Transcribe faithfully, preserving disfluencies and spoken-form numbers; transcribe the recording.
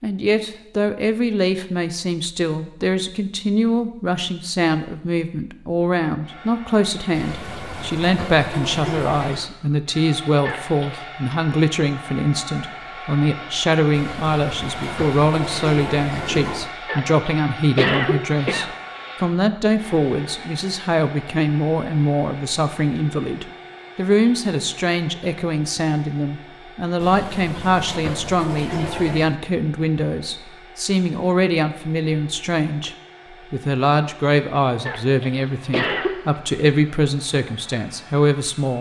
And yet, though every leaf may seem still, there is a continual rushing sound of movement all round, not close at hand. She leant back and shut her eyes, and the tears welled forth and hung glittering for an instant on the shadowing eyelashes before rolling slowly down her cheeks and dropping unheeded on her dress. From that day forwards, Missus Hale became more and more of a suffering invalid. The rooms had a strange echoing sound in them, and the light came harshly and strongly in through the uncurtained windows, seeming already unfamiliar and strange, with her large grave eyes observing everything, up to every present circumstance, however small.